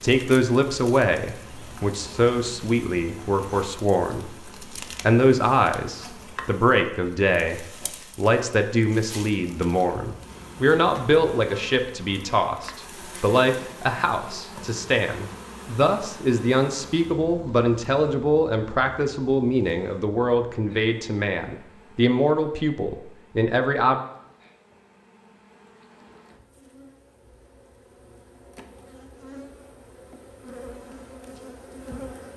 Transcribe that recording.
Take those lips away, which so sweetly were forsworn, and those eyes, the break of day, lights that do mislead the morn. We are not built like a ship to be tossed, but like a house to stand. Thus is the unspeakable but intelligible and practicable meaning of the world conveyed to man, the immortal pupil, in every